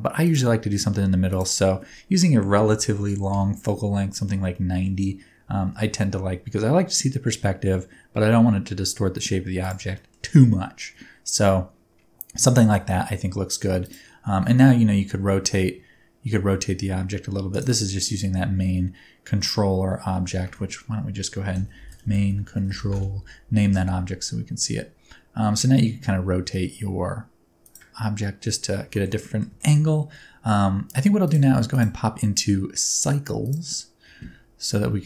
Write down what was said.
but I usually like to do something in the middle. So using a relatively long focal length, something like 90, I tend to like, because I like to see the perspective, but I don't want it to distort the shape of the object too much. So something like that I think looks good. And now, you could rotate the object a little bit. This is just using that main controller object, which why don't we just go ahead and main control, name that object so we can see it. So now you can kind of rotate your object just to get a different angle. I think what I'll do now is go ahead and pop into cycles so that we